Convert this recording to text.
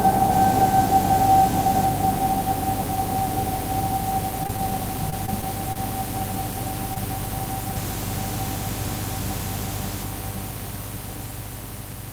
(no speech)